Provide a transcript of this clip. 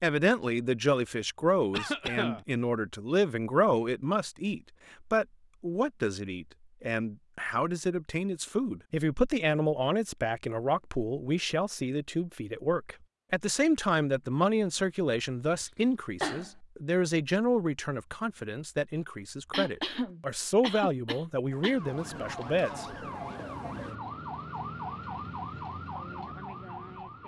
Evidently, the jellyfish grows, and in order to live and grow, it must eat. But what does it eat? And how does it obtain its food? If we put the animal on its back in a rock pool, we shall see the tube feet at work. At the same time that the money in circulation thus increases, there is a general return of confidence that increases credit, are so valuable that we reared them in special beds.